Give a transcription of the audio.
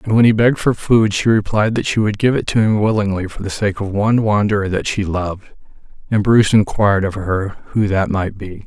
And when he begged for food, she replied that she would give it to him willingly for the sake of one wanderer that she loved. And Bruce inquired of her who that might be.